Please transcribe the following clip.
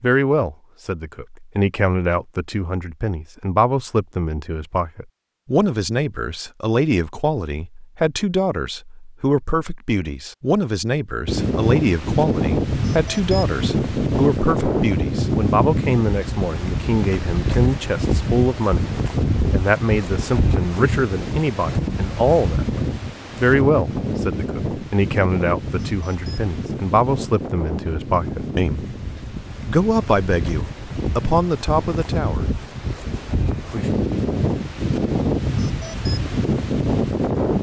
"Very well," said the cook, and he counted out the 200 pennies, and Babo slipped them into his pocket. One of his neighbors, a lady of quality, had 2 daughters who were perfect beauties. When Babo came the next morning, the king gave him 10 chests full of money, and that made the simpleton richer than anybody in all that land. "Very well," said the cook, and he counted out the 200 pennies, and Babo slipped them into his pocket. "Go up, I beg you, upon the top of the tower."